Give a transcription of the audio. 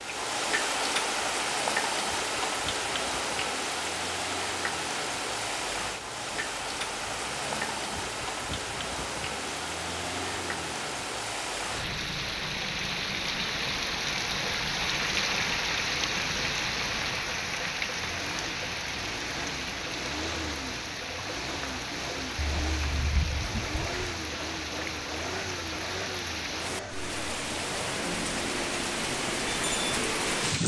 (no speech)